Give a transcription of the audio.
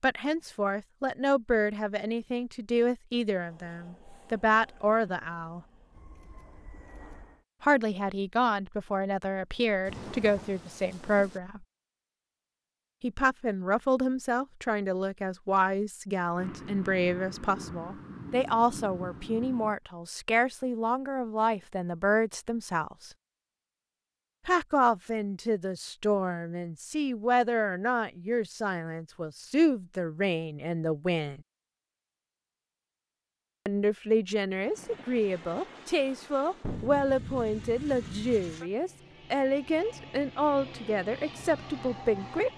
But henceforth let no bird have anything to do with either of them, the bat or the owl. Hardly had he gone before another appeared to go through the same program. He puffed and ruffled himself, trying to look as wise, gallant, and brave as possible. They also were puny mortals, scarcely longer of life than the birds themselves. Pack off into the storm and see whether or not your silence will soothe the rain and the wind. Wonderfully generous, agreeable, tasteful, well-appointed, luxurious, elegant, and altogether acceptable banquet